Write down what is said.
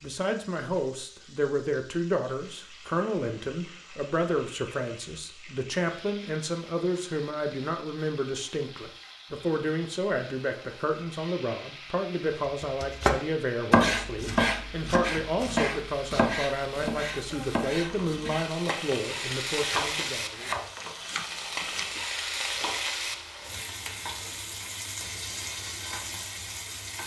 Besides my host, there were their 2 daughters, Colonel Linton, a brother of Sir Francis, the chaplain, and some others whom I do not remember distinctly. Before doing so, I drew back the curtains on the rod, partly because I like plenty of air when I sleep, and partly also because I thought I might like to see the play of the moonlight on the floor in the portion of the gallery.